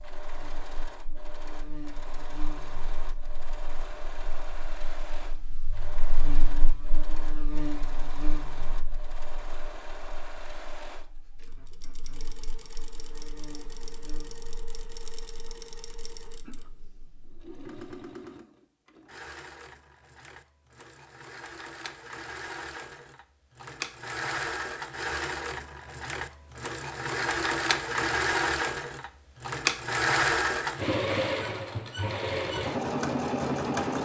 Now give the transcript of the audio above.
(no speech)